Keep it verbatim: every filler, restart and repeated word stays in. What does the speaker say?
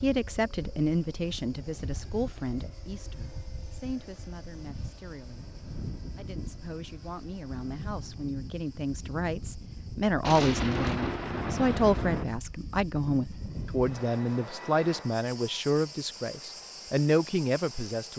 He had accepted an invitation to visit a school friend at Easter, saying to his mother magisterially, "I didn't suppose you'd want me around the house when you were getting things to rights. Men are always in the way. So I told Fred Bascom I'd go home with him." Towards them in the slightest manner was sure of disgrace, and no king ever possessed